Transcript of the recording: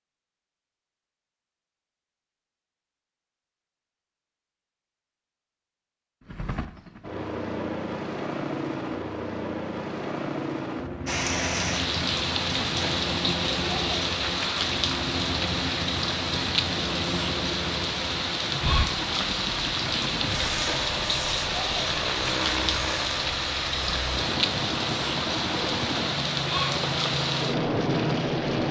(no speech)